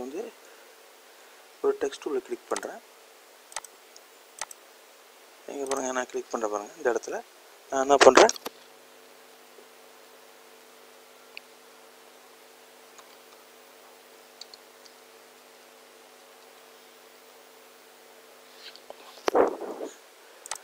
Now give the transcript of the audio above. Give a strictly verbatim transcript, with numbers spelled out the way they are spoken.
வந்து ஒரு டெக்ஸ்ட் டூலை கிளிக் பண்ணுறேன். இங்கே பாருங்கள், நான் கிளிக் பண்ணுற பாருங்கள். இந்த இடத்துல நான் என்ன பண்ணுறேன்,